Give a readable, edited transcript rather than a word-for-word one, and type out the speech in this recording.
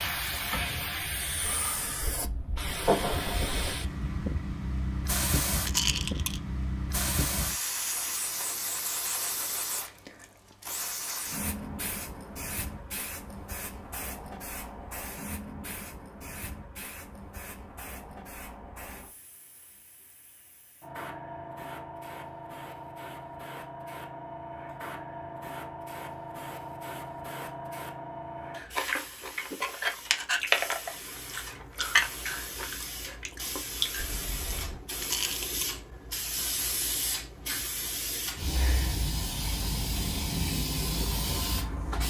(no speech)